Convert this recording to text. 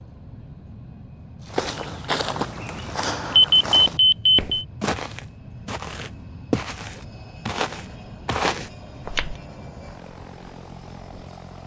(no speech)